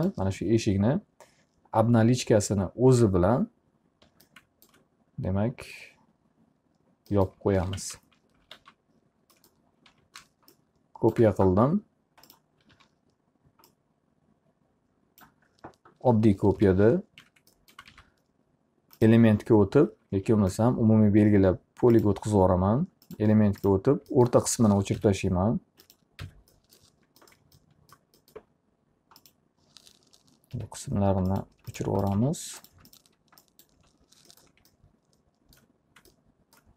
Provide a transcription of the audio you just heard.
mana shu eshikni obnalichkasini o'zi bilan demak yopib qo'yamiz. Kopiya qildim. Oddiy kopiyada elementga o'tib, yoki bo'lmasam umumiy belgilab poliga o'tkazib yuboraman. Elementga o'tib, o'rta qismini o'chirib tashlayman. Bu qismlarini o'chirib yuboramiz.